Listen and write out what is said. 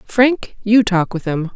Frank, you talk with him.